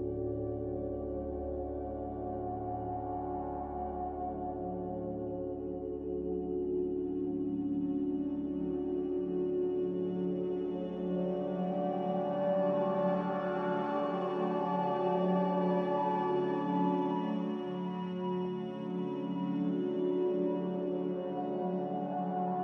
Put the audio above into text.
(no speech)